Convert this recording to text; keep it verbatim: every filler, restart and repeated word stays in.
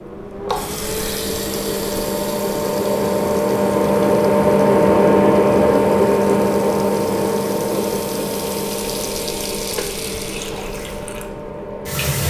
(no speech)